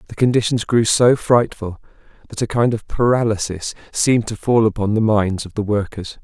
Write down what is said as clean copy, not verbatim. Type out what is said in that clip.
The conditions grew so frightful that a kind of paralysis seemed to fall upon the minds of the workers.